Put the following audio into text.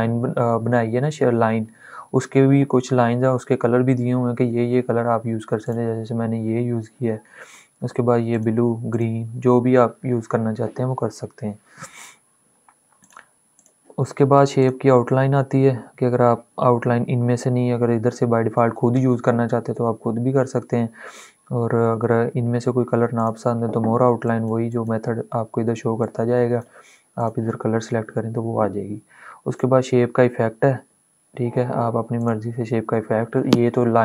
बनाई है ना शेयर लाइन, उसके भी कुछ लाइन है, उसके कलर भी दिए हुए हैं कि ये कलर आप यूज़ कर सकते हैं। जैसे मैंने ये यूज़ किया है, उसके बाद ये ब्लू, ग्रीन, जो भी आप यूज़ करना चाहते हैं वो कर सकते हैं। उसके बाद शेप की आउटलाइन आती है कि अगर आप आउटलाइन इनमें से नहीं, अगर इधर से बाय डिफ़ॉल्ट खुद यूज़ करना चाहते हैं तो आप खुद भी कर सकते हैं। और अगर इनमें से कोई कलर ना पसंद है तो मोर आउटलाइन, वही जो मेथड आपको इधर शो करता जाएगा, आप इधर कलर सेलेक्ट करें तो वो आ जाएगी। उसके बाद शेप का इफ़ेक्ट है, ठीक है, आप अपनी मर्ज़ी से शेप का इफ़ेक्ट, ये तो